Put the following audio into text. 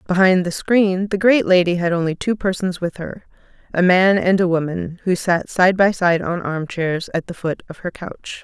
Behind the screen, the great lady had only 2 persons with her, a man and a woman, who sat side by side on armchairs at the foot of her couch.